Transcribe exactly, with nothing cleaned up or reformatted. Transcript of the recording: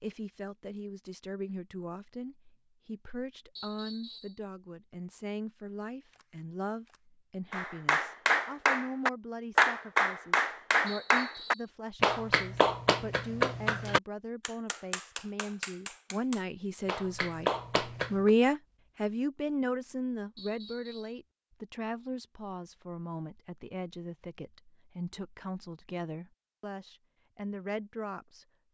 If he felt that he was disturbing her too often, he perched on the dogwood and sang for life and love and happiness. Offer no more bloody sacrifices, nor eat the flesh of horses, but do as our brother Boniface commands you. One night he said to his wife, "Maria, have you been noticing the redbird of late?" The travelers paused for a moment at the edge of the thicket and took counsel together. Flesh and the red drops